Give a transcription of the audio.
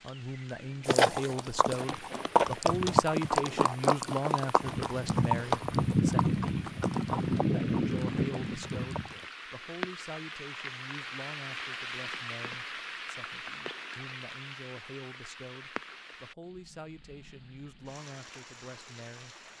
on whom the angel hail bestowed, the holy salutation used long after the Blessed Mary, second Eve, on whom the angel hail bestowed, the holy salutation used long after the Blessed Mary, second Eve, whom the angel hail bestowed, the holy salutation used long after the Blessed Mary,